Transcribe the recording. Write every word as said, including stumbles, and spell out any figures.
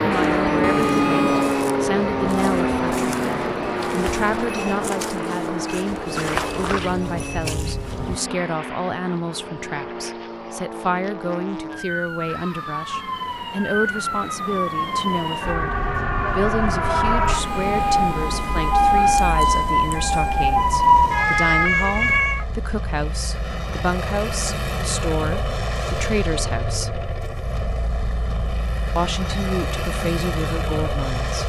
Wherever he went, sounded the knell of fighting, and the traveller did not like to have his game preserve overrun by fellows who scared off all animals from traps, set fire going to clear away underbrush, and owed responsibility to no authority. Buildings of huge squared timbers flanked three sides of the inner stockades: the dining hall, the cookhouse, the bunkhouse, the store, the trader's house. Washington route to the Fraser River gold mines.